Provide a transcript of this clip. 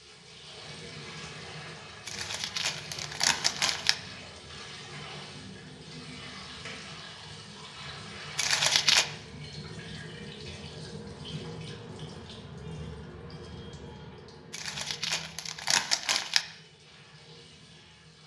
(no speech)